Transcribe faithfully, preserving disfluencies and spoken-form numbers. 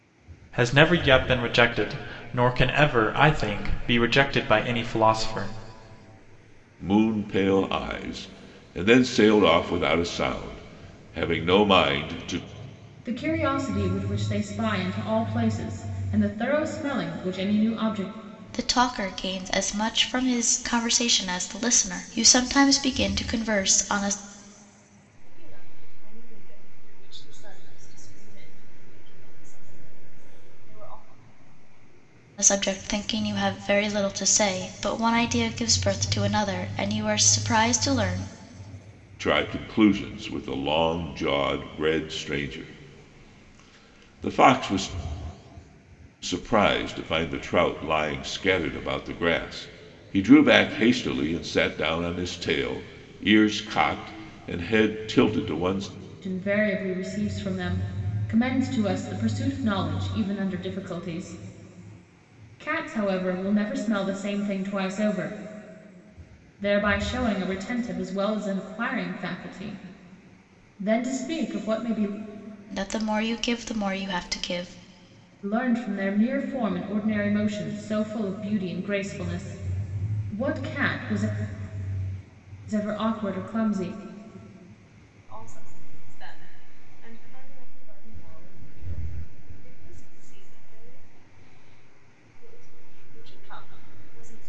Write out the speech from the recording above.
has never yet been rejected, nor can ever, I think, be rejected by any philosopher. Moon pale eyes, and then sailed off without a sound, having no mind to... The curiosity with which they spy into all places, and the thorough smelling which any new object... The talker gains as much from his conversation as the listener. You sometimes begin to converse on a... a subject thinking you have very little to say, but one idea gives birth to another, and you are surprised to learn... Try conclusions with a long-jawed red stranger. The fox was surprised to find the trout lying scattered about the grass. He drew back hastily and sat down on his tail, ears cocked and head tilted to one side. Invariably receives from them, commends to us the pursuit of knowledge even under difficulties. Cats, however, will never smell the same thing twice over, thereby showing a retentive as well as an acquiring faculty. Then to speak of what may be... That the more you give, the more you have to give. Learned from their mere form and ordinary motions, so full of beauty and gracefulness. What cat was, a... was ever awkward or clumsy?